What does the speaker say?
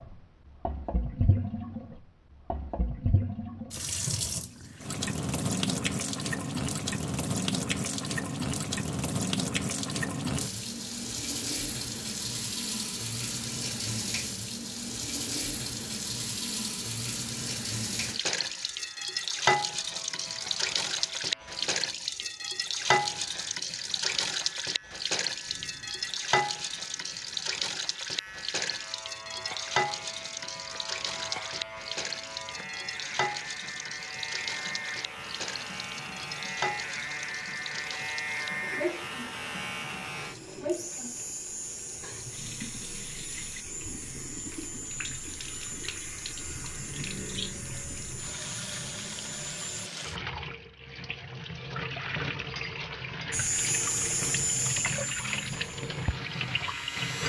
(no speech)